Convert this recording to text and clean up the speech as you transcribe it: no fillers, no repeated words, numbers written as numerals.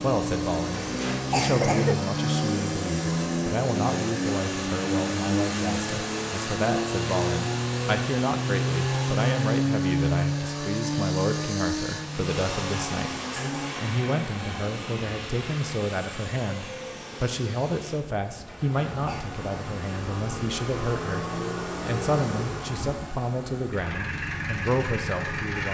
Well said, Balin. You shall grieve as much as she, I believe, but I will not lose the life of her while my life lasteth. As for that, said Balin, I fear not greatly, but I am right heavy that I have displeased my lord King Arthur for the death of this knight. And he went unto her for to have taken the sword out of her hand, but she held it so fast he might not take it out of her hand unless he should have hurt her. And suddenly she set the pommel to the ground, and drove herself through the